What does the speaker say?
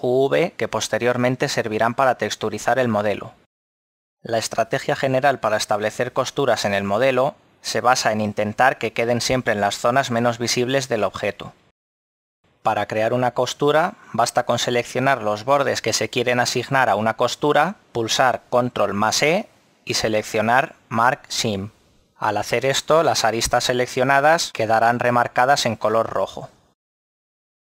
UV que posteriormente servirán para texturizar el modelo. La estrategia general para establecer costuras en el modelo se basa en intentar que queden siempre en las zonas menos visibles del objeto. Para crear una costura, basta con seleccionar los bordes que se quieren asignar a una costura, pulsar Ctrl+E y seleccionar Mark Seam. Al hacer esto, las aristas seleccionadas quedarán remarcadas en color rojo.